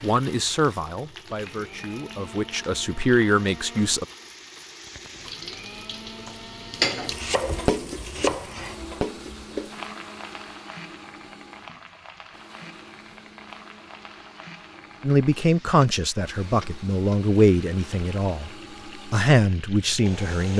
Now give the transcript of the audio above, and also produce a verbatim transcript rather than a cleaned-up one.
One is servile, by virtue of which a superior makes use of suddenly became conscious that her bucket no longer weighed anything at all. A hand, which seemed to her